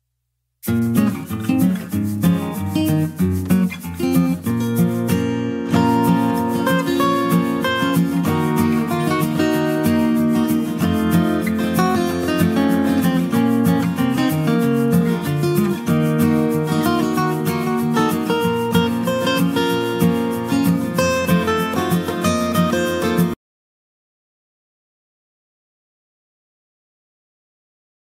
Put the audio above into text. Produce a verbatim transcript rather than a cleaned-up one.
(no speech)